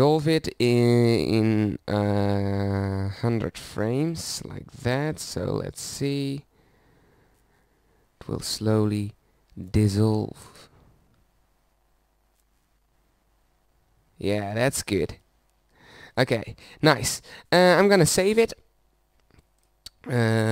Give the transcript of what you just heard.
resolve it in 100 frames like that. So let's see. It will slowly dissolve. Yeah, that's good. Okay, nice. I'm gonna save it.